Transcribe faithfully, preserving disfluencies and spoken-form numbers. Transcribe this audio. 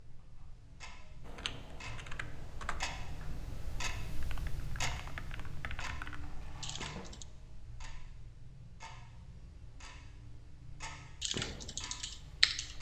(no speech)